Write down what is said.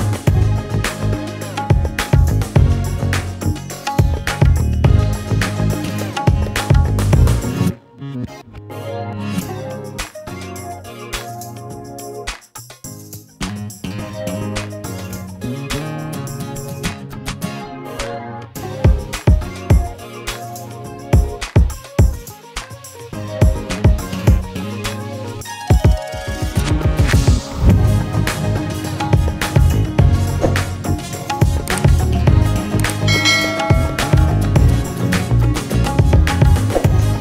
(no speech)